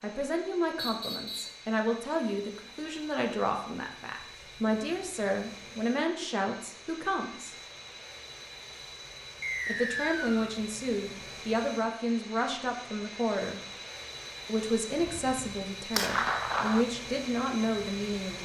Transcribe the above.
I present you my compliments, and I will tell you the conclusion that I draw from that fact. My dear sir, when a man shouts, who comes? At the trampling which ensued, the other ruffians rushed up from the corridor, which was inaccessible to terror, and which did not know the meaning of